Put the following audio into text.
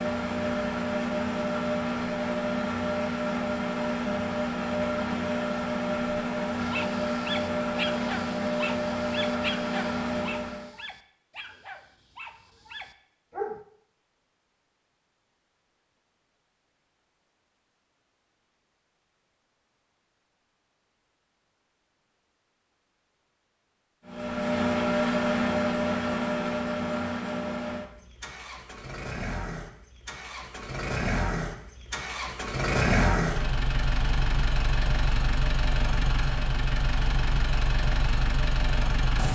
(no speech)